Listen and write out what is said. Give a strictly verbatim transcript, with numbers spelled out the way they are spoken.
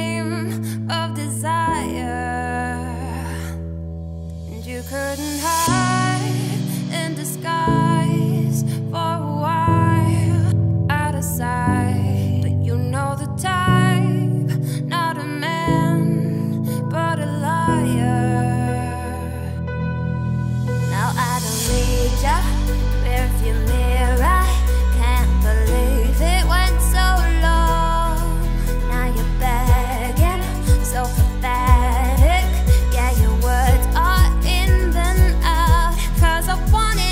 of desire, and you couldn't hide in disguise for a while, out of sight. But you know the type, not a man, but a liar. Now I don't need ya, rearview mirror, I can't believe it went so long. Now you're begging, so pathetic. Yeah, your words are in then out, 'cause I want it.